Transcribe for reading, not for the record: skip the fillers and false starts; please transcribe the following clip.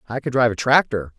I could drive a tractor.